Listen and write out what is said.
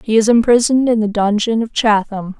He is imprisoned in the dungeon of Chatham.